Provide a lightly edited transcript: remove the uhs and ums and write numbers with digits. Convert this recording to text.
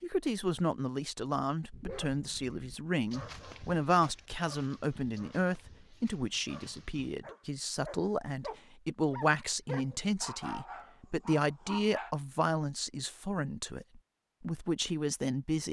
Eucrates was not in the least alarmed, but turned the seal of his ring, when a vast chasm opened in the earth, into which she disappeared. It is subtle, and it will wax in intensity, but the idea of violence is foreign to it, with which he was then busy.